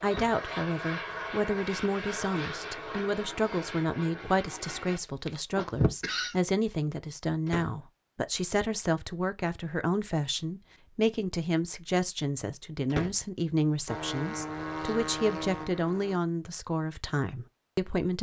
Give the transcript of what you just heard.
I doubt, however, whether it is more dishonest, and whether struggles were not made quite as disgraceful to the strugglers as anything that is done now. But she set herself to work after her own fashion, making to him suggestions as to dinners and evening receptions, to which he objected only on the score of time. The appointment